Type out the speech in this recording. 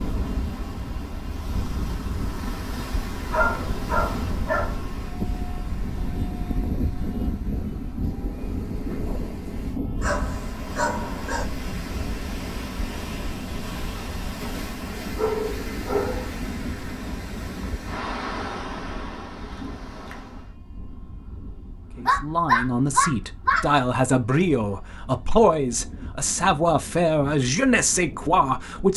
Lying on the seat, Dial has a brio, a poise, a savoir-faire, a je ne sais quoi, which